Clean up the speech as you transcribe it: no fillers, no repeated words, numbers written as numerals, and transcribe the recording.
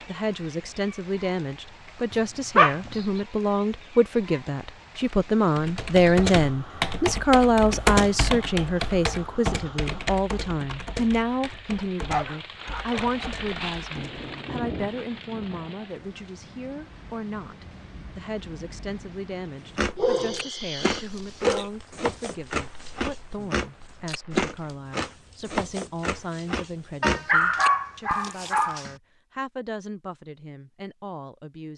The hedge was extensively damaged, but Justice Hare, to whom it belonged, would forgive that. She put them on, there and then, Miss Carlyle's eyes searching her face inquisitively all the time. "And now," continued Margaret, "I want you to advise me. Had I better inform Mamma that Richard is here, or not?" The hedge was extensively damaged, but Justice Hare, to whom it belonged, would forgive them. "What thorn?" asked Mr. Carlyle, suppressing all signs of incredulity. Took him by the collar. 6 buffeted him, and all abused